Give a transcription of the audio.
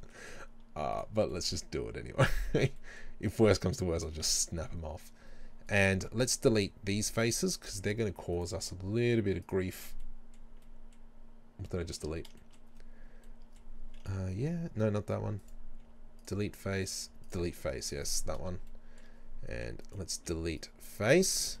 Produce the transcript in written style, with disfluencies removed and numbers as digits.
But let's just do it anyway. If worst comes to worst, I'll just snap them off. And let's delete these faces because they're going to cause us a little bit of grief. What did I just delete? Yeah, no, not that one. Delete face, yes, that one. And let's delete face.